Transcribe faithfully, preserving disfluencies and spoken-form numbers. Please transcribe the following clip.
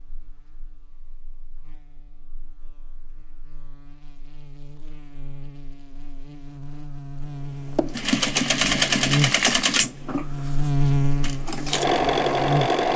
(no speech)